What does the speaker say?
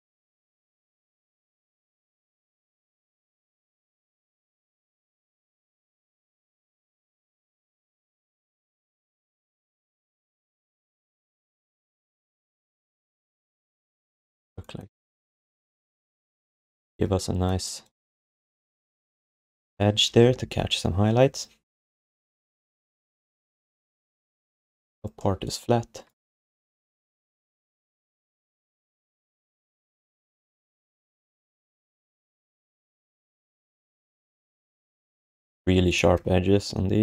Look like give us a nice edge there to catch some highlights. Top part is flat. Really sharp edges on these.